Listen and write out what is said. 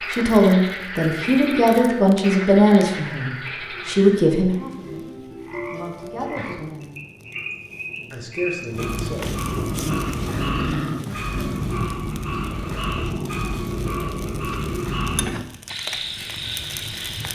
She told him that if he would gather bunches of bananas for her, she would give him half of them. Well, he gathered the bananas. I scarcely knew to say.